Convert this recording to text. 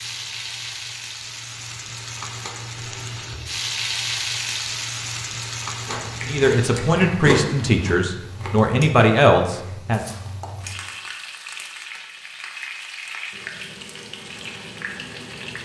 Neither its appointed priests and teachers, nor anybody else has.